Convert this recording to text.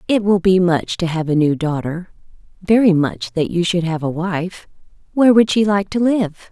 It will be much to have a new daughter, very much that you should have a wife. Where would she like to live?